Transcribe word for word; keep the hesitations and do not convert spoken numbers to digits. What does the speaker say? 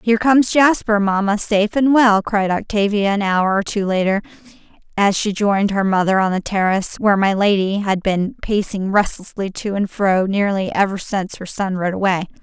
"Here comes Jasper, Mama, safe and well," cried Octavia an hour or two later, as she joined her mother on the terrace, where my lady had been pacing restlessly to and fro nearly ever since her son rode away.